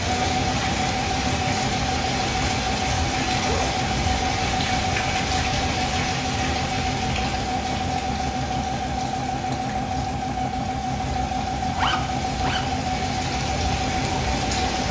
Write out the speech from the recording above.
(no speech)